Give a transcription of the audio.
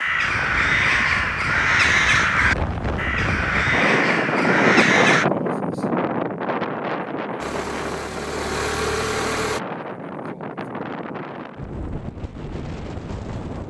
(no speech)